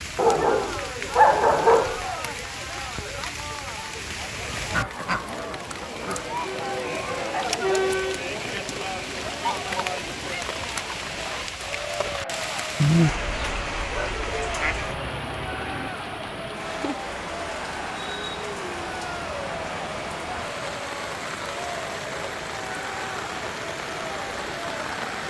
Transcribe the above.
(no speech)